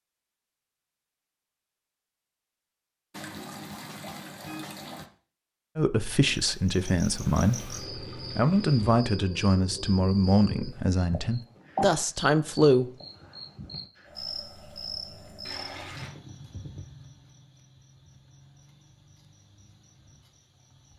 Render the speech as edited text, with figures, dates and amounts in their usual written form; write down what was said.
A officious interference of mine. I will not invite her to join us tomorrow morning, as I intend. Thus time flew.